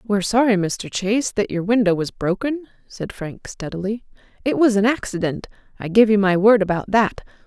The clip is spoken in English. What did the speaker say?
"We're sorry, Mr. Chase, that your window was broken," said Frank steadily. "It was an accident. I give you my word about that.